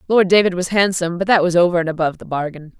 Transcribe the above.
Lord David was handsome, but that was over and above the bargain.